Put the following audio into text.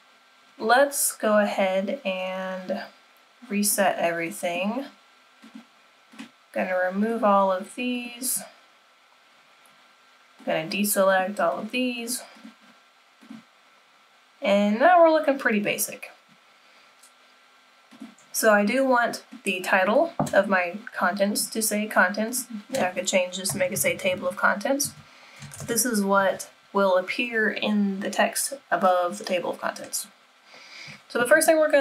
let's go ahead and reset everything. I'm gonna remove all of these. I'm gonna deselect all of these. And now we're looking pretty basic. So I do want the title of my contents to say contents. I could change this to make it say table of contents. This is what will appear in the text above the table of contents. So the first thing we're going